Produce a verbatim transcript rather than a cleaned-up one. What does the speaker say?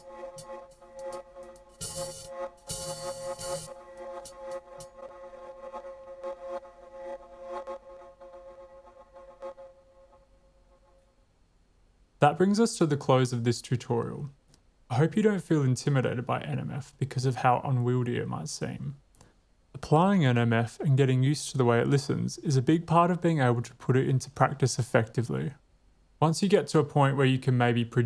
That brings us to the close of this tutorial. I hope you don't feel intimidated by N M F because of how unwieldy it might seem. Applying N M F and getting used to the way it listens is a big part of being able to put it into practice effectively. Once you get to a point where you can maybe predict